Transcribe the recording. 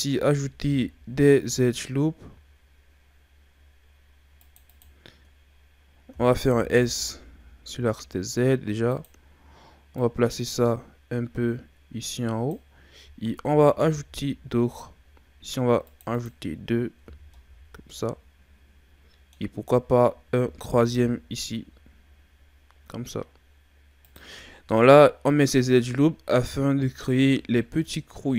Si ajouter des edge loops, on va faire un S sur l'axe des Z déjà. On va placer ça un peu ici en haut. Et on va ajouter d'autres. Ici on va ajouter 2 comme ça. Et pourquoi pas un troisième ici. Comme ça. Donc là, on met ces edge loops afin de créer les petits creux